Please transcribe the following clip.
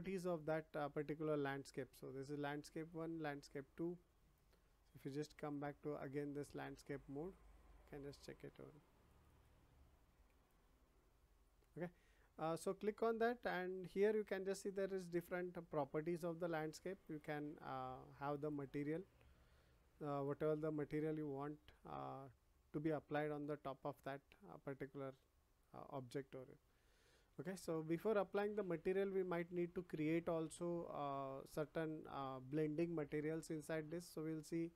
of that particular landscape. So this is landscape 1, landscape 2. So if you just come back to again this landscape mode, you can just check it out. Okay, so click on that, and here you can just see there is different properties of the landscape. You can have the material, whatever the material you want to be applied on the top of that particular object or okay. So before applying the material, we might need to create also certain blending materials inside this. So we'll see